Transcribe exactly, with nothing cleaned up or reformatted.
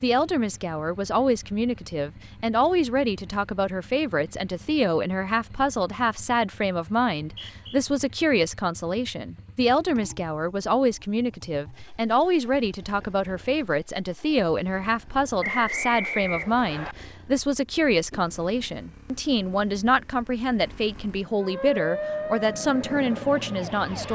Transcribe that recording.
The elder Miss Gower was always communicative, and always ready to talk about her favourites, and to Theo, in her half-puzzled, half-sad frame of mind, this was a curious consolation. The elder Miss Gower was always communicative, and always ready to talk about her favourites, and to Theo, in her half-puzzled, half-sad frame of mind, this was a curious consolation. One does not comprehend that fate can be wholly bitter, or that some turn in fortune is not in store.